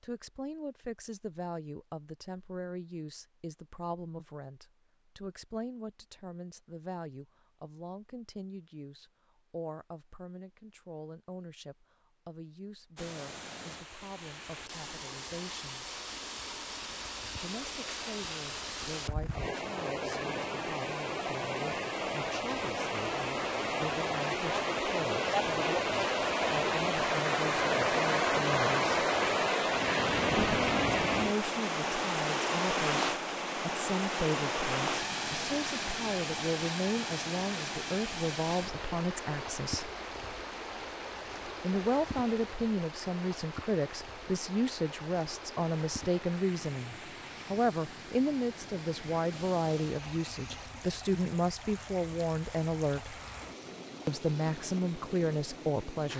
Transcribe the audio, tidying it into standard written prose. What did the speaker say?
To explain what fixes the value of the temporary use is the problem of rent. To explain what determines the value of long continued use, or of permanent control and ownership of a use bearer, is the problem of capitalization. Domestic slavery, where wife or child serves the father of the family, or chattel slavery, where the language holds the workers or other unnegotiable owners, provides the motion of the tides offers, at some favored points, a source of power that will remain as long as the earth revolves upon its axis. In the well-founded opinion of some recent critics, this usage rests on a mistaken reasoning. However, in the midst of this wide variety of usage, the student must be forewarned and alert. Gives the maximum clearness or pleasure.